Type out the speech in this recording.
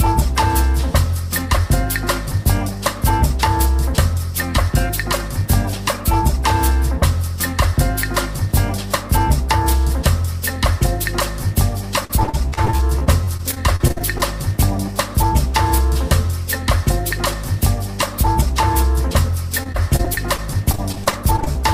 (no speech)